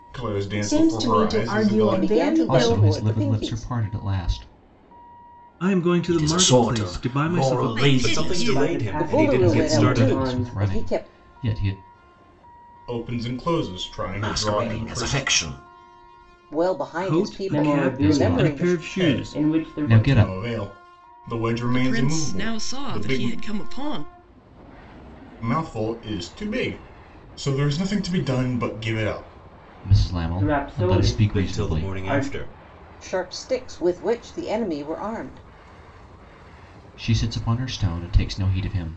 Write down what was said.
Claire's dance seems to me to argue on their Also, his livid lips are parted at last. I am going to the marketplace to buy myself a bait. But something delayed him, and he didn't get started. Yet he opens and closes, trying to draw his affection. Well behind his people, and a pair of shoes. Now get up. The wedge remains immovable. The prince now saw that he had come upon. The mouthful is too big, so there is nothing to be done but give it up. Mrs. Lamel, let us speak reasonably. Until the morning after. Sharp sticks with which the enemy were armed. She sits upon her stone and takes no heed of him.